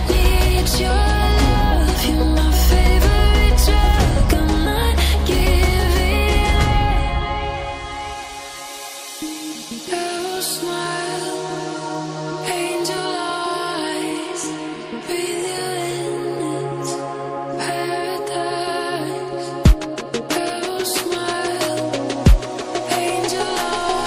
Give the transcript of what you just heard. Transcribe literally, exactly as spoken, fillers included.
need your love. You're my favorite drug. I'm not giving up. Your smile, angel eyes, breathe you in, it's paradise. Your smile, angel eyes.